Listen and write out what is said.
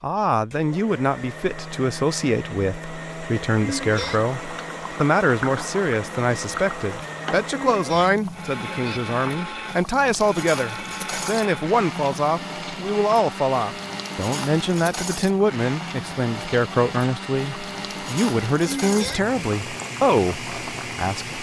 "Ah, then you would not be fit to associate with," returned the Scarecrow. "The matter is more serious than I suspected." "Fetch a clothesline," said the king to his army, "and tie us all together. Then if one falls off, we will all fall off." "Don't mention that to the Tin Woodman," exclaimed the Scarecrow earnestly. "You would hurt his feelings terribly." "Oh," asked